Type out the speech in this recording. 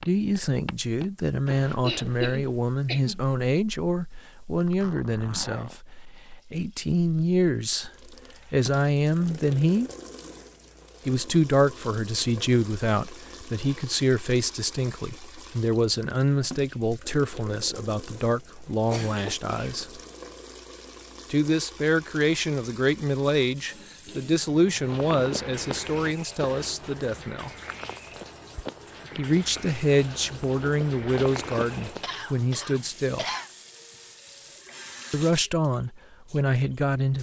Do you think, Jude, that a man ought to marry a woman his own age, or one younger than himself? 18 years as I am than he?" It was too dark for her to see Jude without, but he could see her face distinctly, and there was an unmistakable tearfulness about the dark, long-lashed eyes. To this fair creation of the great Middle Age, the dissolution was, as historians tell us, the death knell. He reached the hedge bordering the widow's garden, when he stood still. "I rushed on when I had got into